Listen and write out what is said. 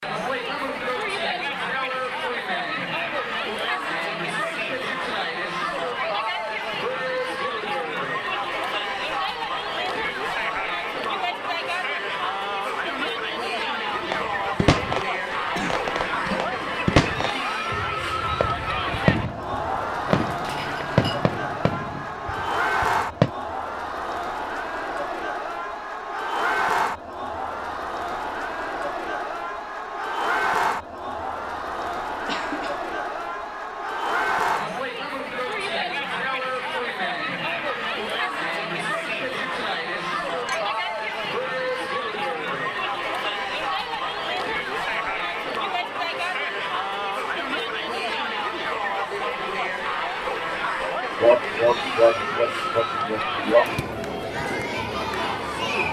What?